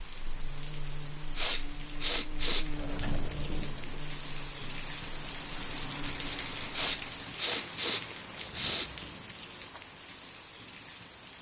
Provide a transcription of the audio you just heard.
(no speech)